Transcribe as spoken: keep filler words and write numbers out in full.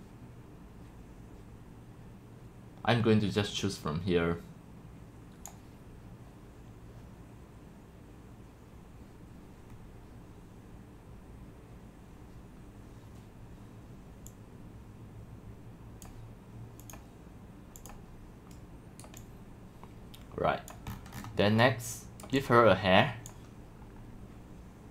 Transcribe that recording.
I'm going to just choose from here. Right. Then next, give her a hair.